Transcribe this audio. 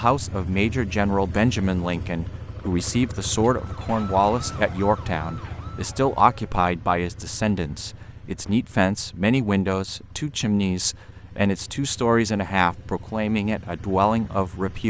house of Major General Benjamin Lincoln, who received the Sword of Cornwallis at Yorktown, is still occupied by his descendants. Its neat fence, many windows, 2 chimneys, and its 2 stories and a half proclaiming it a dwelling of repute.